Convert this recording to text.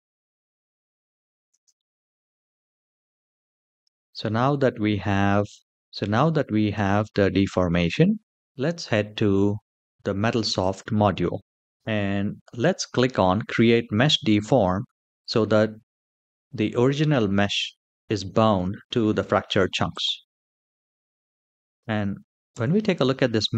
So now that we have the deformation, let's head to the MetalSoft module and let's click on Create Mesh Deform so that the original mesh is bound to the fractured chunks. And when we take a look at this